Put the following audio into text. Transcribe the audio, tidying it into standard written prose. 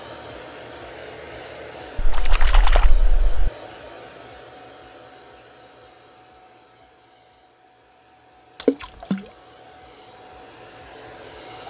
(no speech)